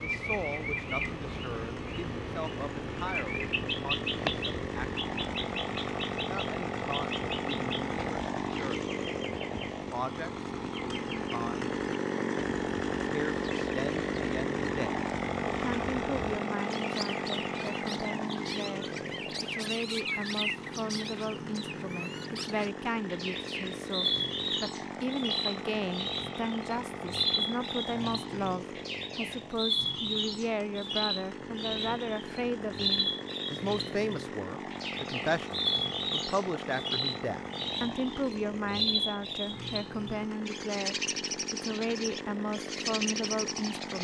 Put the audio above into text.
The soul, which nothing disturbs, gives itself up entirely to the consciousness of its actions, without any thought of being projects, time, appears to extend to the end of the day. Can't improve your mind without the containment there. It's already a most formidable instrument. It's very kind of you to say so. But even if I gain, stand justice is not what I most love. I suppose you revere your brother and are rather afraid of him. His most famous work, The Confessions, was published after his death. And to improve your mind, Miss Archer, her companion declared, it's already a most formidable instrument.